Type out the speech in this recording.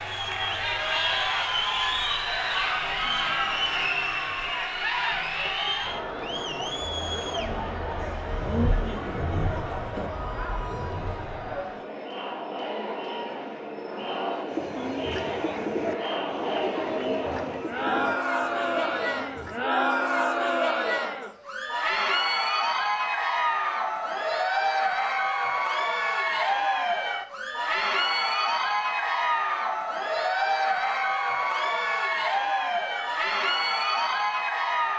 (no speech)